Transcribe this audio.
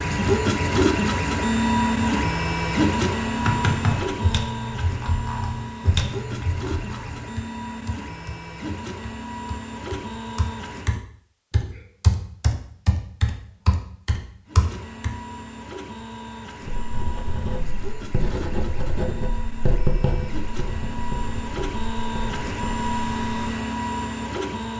(no speech)